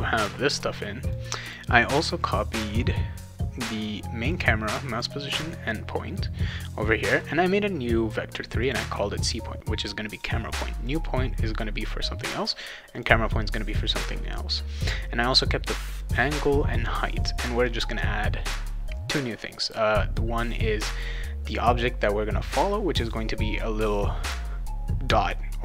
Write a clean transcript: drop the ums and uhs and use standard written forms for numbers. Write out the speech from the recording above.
have this stuff in. I also copied the main camera, mouse position, and point over here, and I made a new vector 3 and I called it C point, which is going to be camera point. New point is going to be for something else, and camera point is going to be for something else. And I also kept the angle and height, and we're just going to add 2 new things. One is the object that we're going to follow, which is going to be a little dot